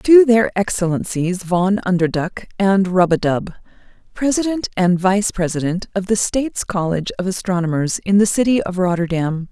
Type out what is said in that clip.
To Their Excellencies Von Underduck and Rub-a-Dub, President and Vice President of the States College of Astronomers in the city of Rotterdam,